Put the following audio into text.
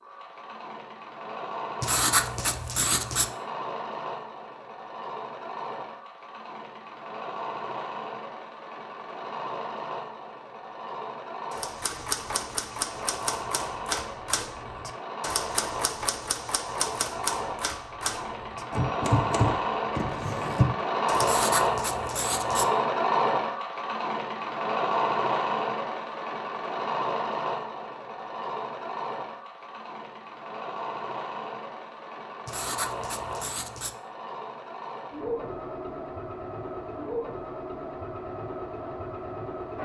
(no speech)